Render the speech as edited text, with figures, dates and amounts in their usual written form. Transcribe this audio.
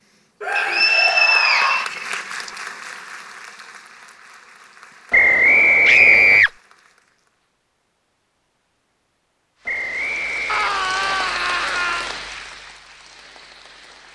(no speech)